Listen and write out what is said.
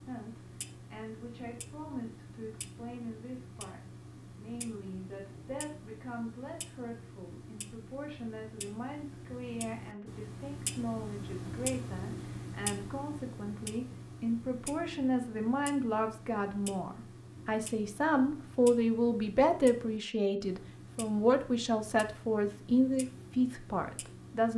sense, and which I promised to explain in this part, namely that death becomes less hurtful in proportion as the mind's clear and distinct knowledge is greater, and consequently in proportion as the mind loves God more. I say some, for they will be better appreciated from what we shall set forth in the 5th part.